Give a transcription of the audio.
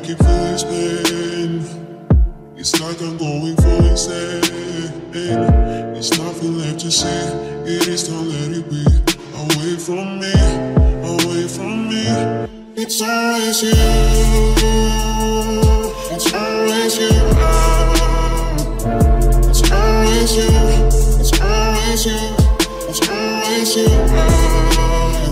Keep feeling this pain. It's like I'm going for insane. It's nothing left to say. It is time, let it be. Away from me, away from me. It's always you. It's always you. It's always you. It's always you. It's always you.